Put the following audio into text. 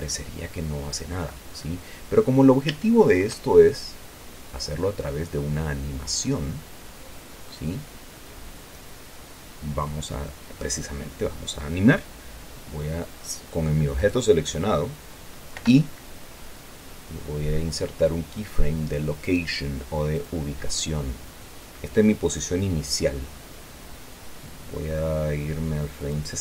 parecería que no hace nada, ¿sí? Pero como el objetivo de esto es hacerlo a través de una animación, ¿sí? Vamos a animar. Voy a, con mi objeto seleccionado, y voy a insertar un keyframe de location o de ubicación. Esta es mi posición inicial. Voy a irme al frame